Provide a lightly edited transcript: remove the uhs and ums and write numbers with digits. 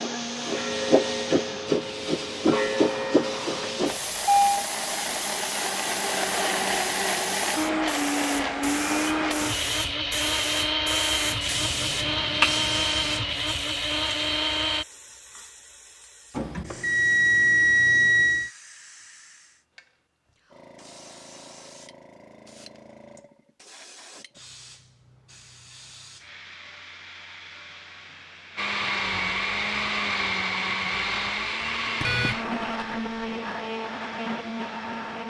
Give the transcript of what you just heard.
(no speech)